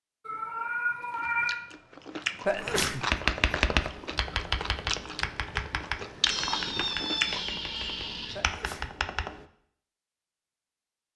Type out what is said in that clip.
(no speech)